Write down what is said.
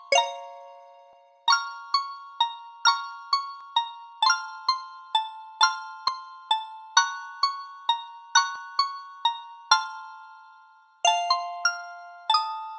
(no speech)